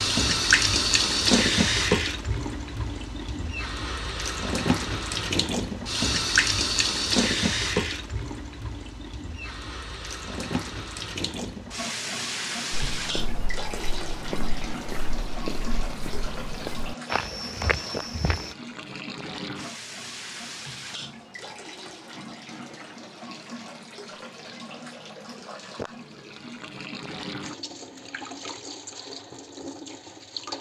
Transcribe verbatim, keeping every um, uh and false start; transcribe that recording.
(no speech)